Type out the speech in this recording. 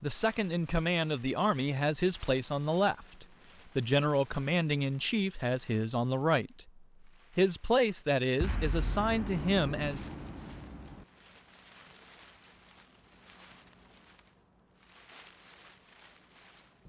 The second in command of the army has his place on the left. The general commanding in chief has his on the right. His place, that is assigned to him as